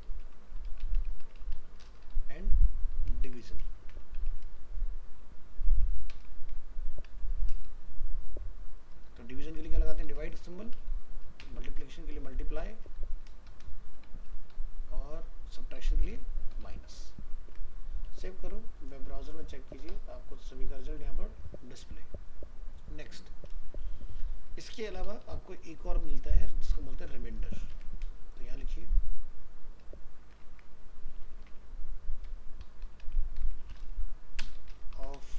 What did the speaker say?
and division. तो division के लिए क्या लगाते हैं? डिवाइड सिंबल, मल्टीप्लिकेशन के लिए मल्टीप्लाई और सब्ट्रैक्शन के लिए माइनस। सेव करो, वेब ब्राउजर में चेक कीजिए, आपको सभी का रिजल्ट यहाँ पर डिस्प्ले। नेक्स्ट, इसके अलावा आपको एक और मिलता है जिसको बोलते हैं रिमाइंडर। तो यहाँ लिखिए ऑफ